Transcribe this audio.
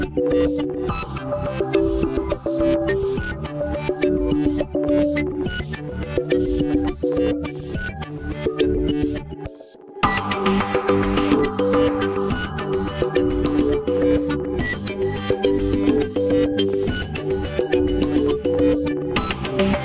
(no speech)